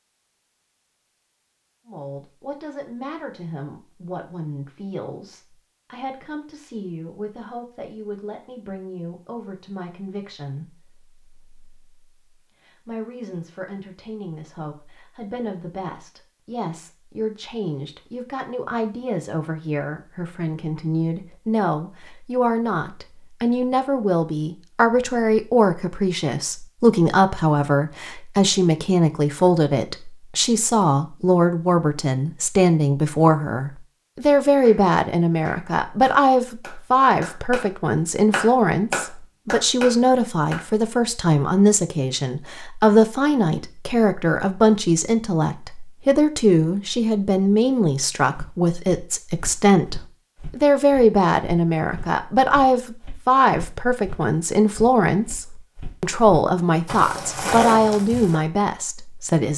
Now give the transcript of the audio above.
Mold, what does it matter to him what one feels? I had come to see you with the hope that you would let me bring you over to my conviction. My reasons for entertaining this hope had been of the best. Yes, you're changed. You've got new ideas over here, her friend continued. No, you are not, and you never will be, arbitrary or capricious. Looking up, however, as she mechanically folded it, she saw Lord Warburton standing before her. They're very bad in America, but I've 5 perfect ones in Florence. But she was notified for the first time on this occasion of the finite character of Bunchy's intellect. Hitherto she had been mainly struck with its extent. They're very bad in America, but I've 5 perfect ones in Florence. Control of my thoughts, but I'll do my best, said Isabel.